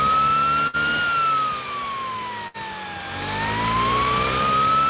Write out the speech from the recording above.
(no speech)